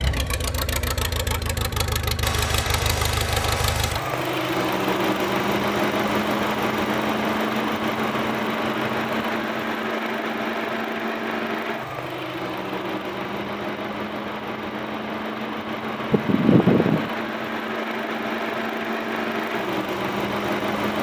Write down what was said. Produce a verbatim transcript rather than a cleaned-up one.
(no speech)